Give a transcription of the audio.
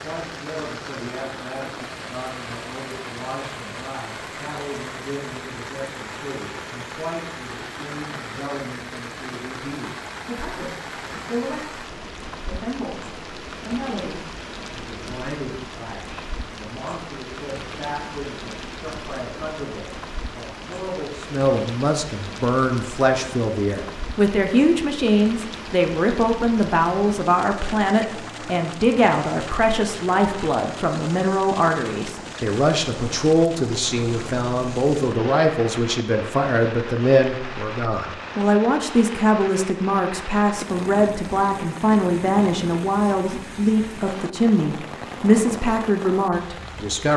Smell of musk and burned flesh filled the air. With their huge machines, they rip open the bowels of our planet and dig out our precious lifeblood from the mineral arteries. They rushed a patrol to the scene and found both of the rifles which had been fired, but the men were gone. While I watched these Kabbalistic marks pass from red to black and finally vanish in a wild leap up the chimney, Mrs. Packard remarked, "Discovered